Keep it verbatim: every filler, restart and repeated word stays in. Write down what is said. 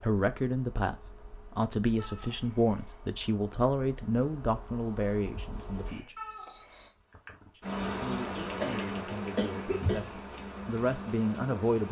Her record in the past ought to be a sufficient warrant that she will tolerate no doctrinal variations in the future. The rest being unavoidably